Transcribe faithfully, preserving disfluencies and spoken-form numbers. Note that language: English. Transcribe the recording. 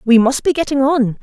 We must be getting on.